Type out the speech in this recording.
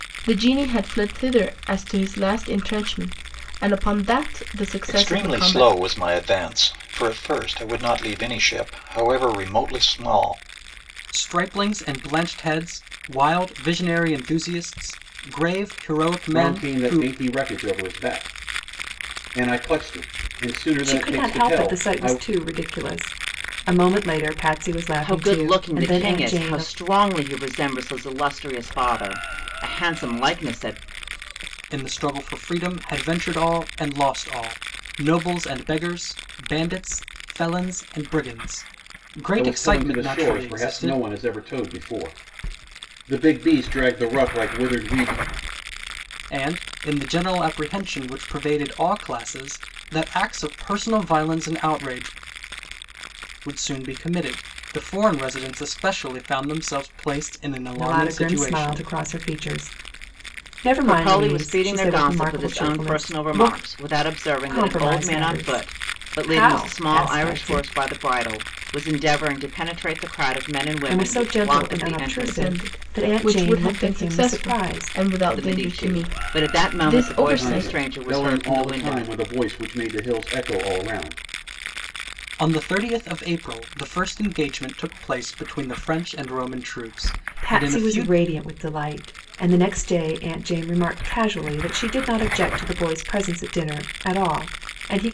The genie had fled thither as to his last entrenchment, and upon that the success Extremely of the slow was my advance, for at first I would not leave any ship, however remotely small. Striplings and blenched heads, wild, visionary enthusiasts, grave, heroic men came that dainty wreckage over his back. And I clutched it, and sooner than it takes to tell... She could not help it, the sight was too ridiculous. A moment later, Patsy was laughing too. How good-looking the king is, how strongly he resembles his illustrious father. A handsome likeness that... In the struggle for freedom had ventured all and lost all. Nobles and beggars, bandits, felons and brigands. Great excitement naturally existed. Perhaps no one has ever towed before. The big beast dragged the rough like withered weed. And, in the general apprehension which pervaded all classes, that acts of personal violence and outrage would soon be committed. The foreign residents especially found themselves placed in an alarming situation. Smiled across her features. Never mind, Polly was feeding their gossip with his own personal remarks, without observing that an old man on foot, but leading a small Irish horse by the bridle, was endeavoring to penetrate the crowd of men and women who flocked to the entrance, that Aunt Jane would have been successful and without danger to me. But at that moment, the voice of the stranger was heard from the window. With a voice which made the hills echo all around. On the 30th of April, the first engagement took place between the French and Roman troops. Patsy was radiant with delight, and the next day Aunt Jane remarked casually that she did not object to the boy's presence at dinner at all, and he